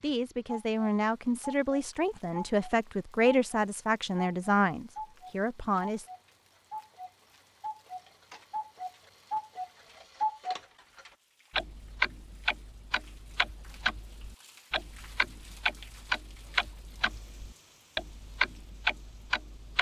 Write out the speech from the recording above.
These because they were now considerably strengthened to effect with greater satisfaction their designs. Hereupon is